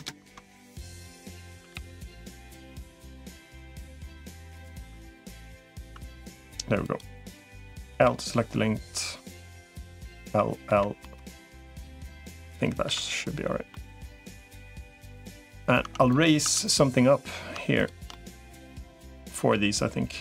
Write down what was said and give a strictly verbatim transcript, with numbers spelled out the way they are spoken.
There we go. L to select the linked. L, L. I think that should be all right. And I'll raise something up here for these, I think.